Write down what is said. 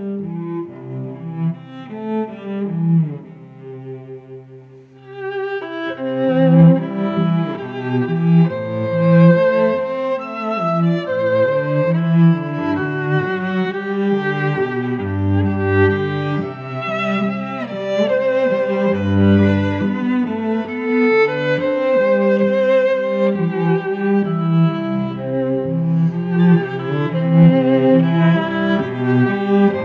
(no speech)